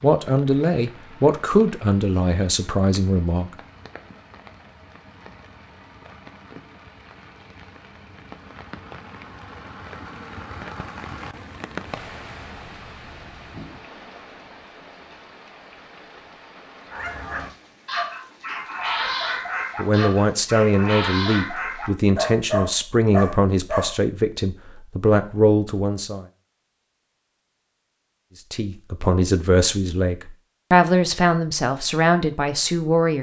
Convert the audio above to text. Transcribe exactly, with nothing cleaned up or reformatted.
What underlay? What could underlie her surprising remark? But when the white stallion made a leap with the intention of springing upon his prostrate victim, the black rolled to one side, his teeth upon his adversary's leg. Travelers found themselves surrounded by Sioux warriors.